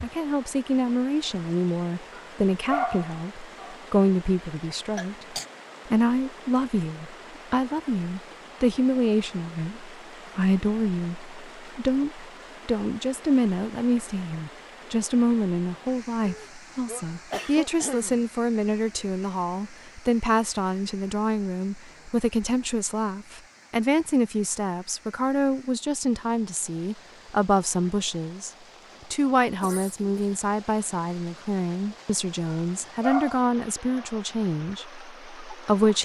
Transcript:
I can't help seeking admiration any more than a cat can help going to people to be stroked. And I love you. I love you. The humiliation of it. I adore you. Don't, just a minute, let me stay here. Just a moment in a whole life, Elsa. Beatrice listened for a minute or two in the hall, then passed on into the drawing room with a contemptuous laugh. Advancing a few steps, Ricardo was just in time to see, above some bushes, 2 white helmets moving side by side in the clearing. Mr. Jones had undergone a spiritual change, of which